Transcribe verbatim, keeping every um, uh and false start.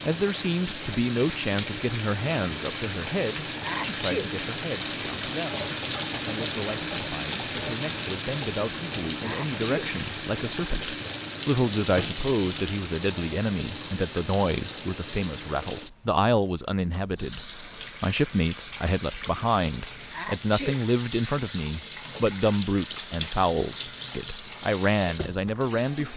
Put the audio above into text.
As there seemed to be no chance of getting her hands up to her head, she tried to get her head down to them, and was delighted to find that her neck would bend about easily in any direction, like a serpent. Little did I suppose that he was a deadly enemy, and that the noise was the famous rattle. The isle was uninhabited. My shipmates I had left behind, and nothing lived in front of me but dumb brutes and fowls. I ran as I never ran before.